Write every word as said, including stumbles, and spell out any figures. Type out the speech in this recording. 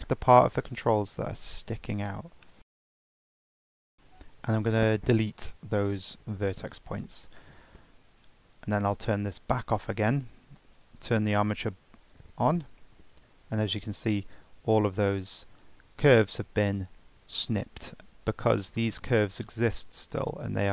the part of the controls that are sticking out. And I'm going to delete those vertex points. And then I'll turn this back off again, turn the armature on, and as you can see, all of those curves have been snipped because these curves exist still and they are